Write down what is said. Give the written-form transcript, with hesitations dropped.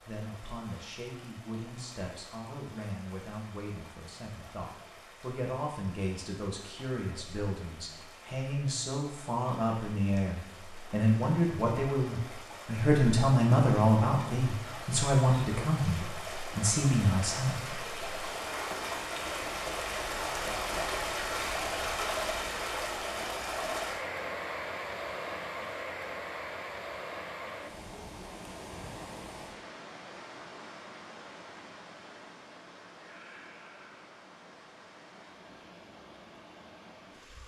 Then upon the shaky wooden steps Olive ran without waiting for a second thought, for he had often gazed at those curious buildings, hanging so far up in the air, and had wondered what they were like. I heard him tell my mother all about thee, and so I wanted to come here and see thee myself.